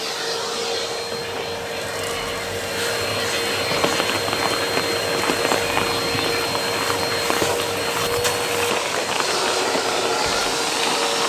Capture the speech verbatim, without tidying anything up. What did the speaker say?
(no speech)